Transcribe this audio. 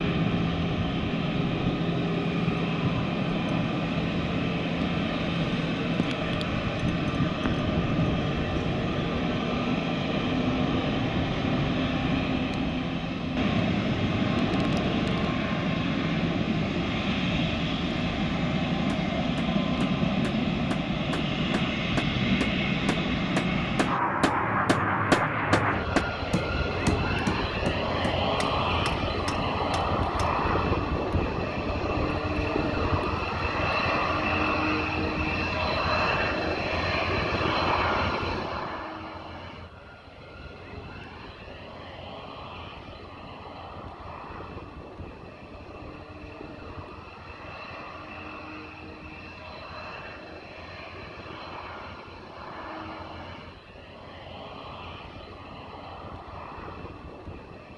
(no speech)